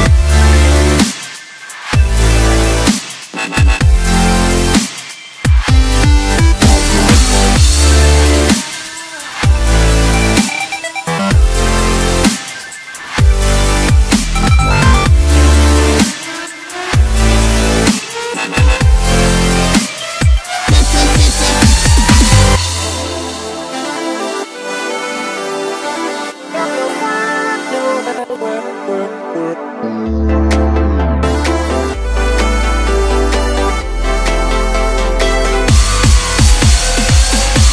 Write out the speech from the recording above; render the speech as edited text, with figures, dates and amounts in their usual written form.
(no speech)